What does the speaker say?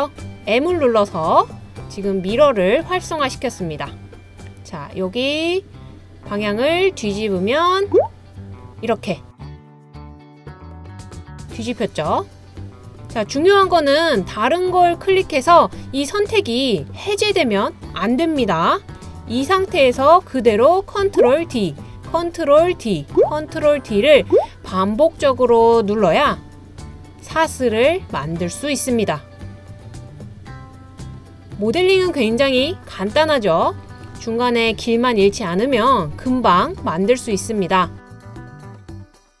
M을 눌러서 지금 미러를 활성화시켰습니다. 자, 여기 방향을 뒤집으면 이렇게 뒤집혔죠. 자, 중요한 거는 다른 걸 클릭해서 이 선택이 해제되면 안 됩니다. 이 상태에서 그대로 컨트롤 D, 컨트롤 D, 컨트롤 D를 반복적으로 눌러야 사슬을 만들 수 있습니다. 모델링은 굉장히 간단하죠. 중간에 길만 잃지 않으면 금방 만들 수 있습니다.